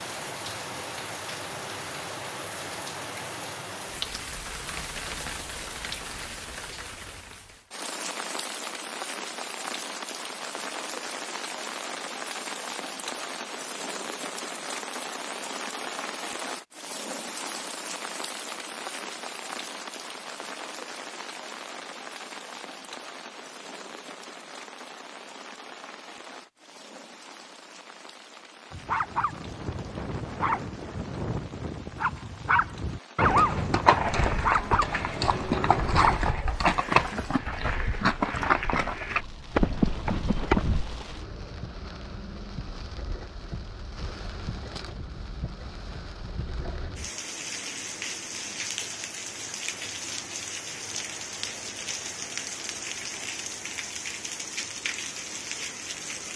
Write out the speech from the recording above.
(no speech)